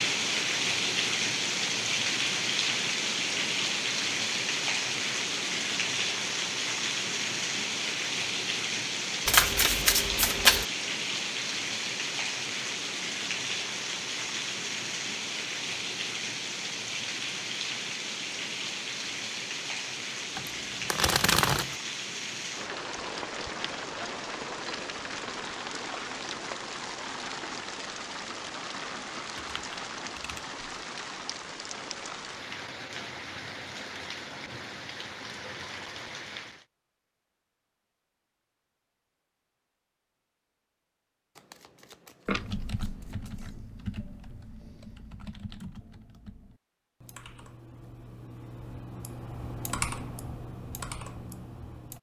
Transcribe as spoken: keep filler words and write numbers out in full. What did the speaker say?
(no speech)